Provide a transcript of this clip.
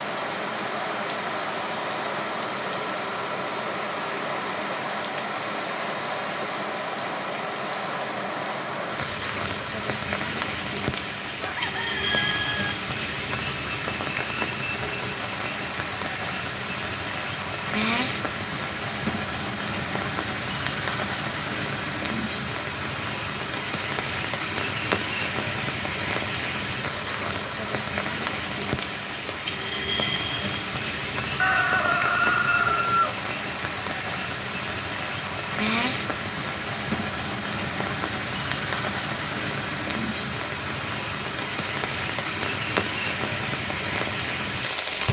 (no speech)